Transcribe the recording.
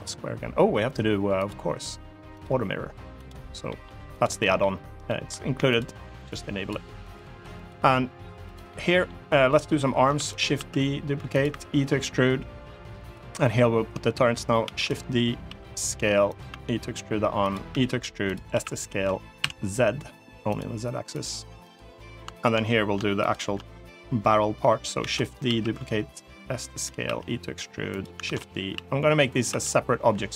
square again. Oh, we have to do, of course, auto mirror. So that's the add-on. It's included. Just enable it. And here, let's do some arms. Shift D, duplicate, E to extrude. And here we'll put the turrets now. Shift D, scale, E to extrude that on, E to extrude, S to scale, Z, only on the Z axis. And then here we'll do the actual barrel part. So Shift D, duplicate, S to scale, E to extrude, Shift D. I'm going to make these as separate objects